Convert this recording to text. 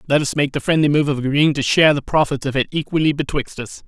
Let us make the friendly move of agreeing to share the profits of it equally betwixt us.